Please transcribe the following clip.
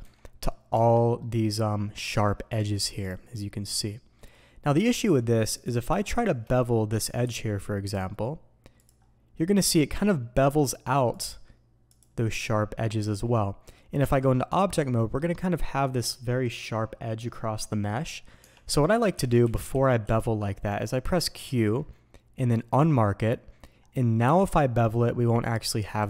to all these sharp edges here, as you can see. Now the issue with this is if I try to bevel this edge here, for example, you're going to see it kind of bevels out those sharp edges as well. And if I go into object mode, we're going to kind of have this very sharp edge across the mesh. So what I like to do before I bevel like that is I press Q and then unmark it. And now if I bevel it, we won't actually have